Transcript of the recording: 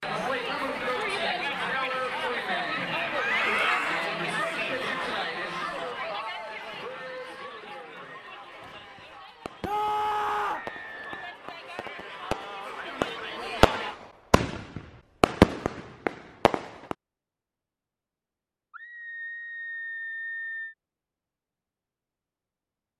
(no speech)